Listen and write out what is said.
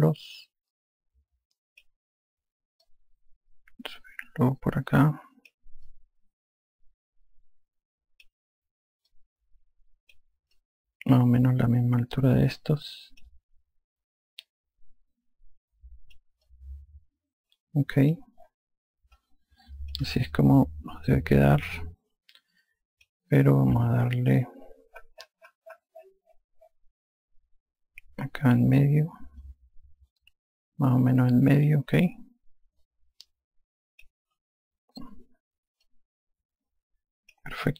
Subirlo por acá. Más o menos la misma altura de estos. Ok. Así es como nos debe quedar. Pero vamos a darle acá en medio. Más o menos en medio, ok. Perfecto.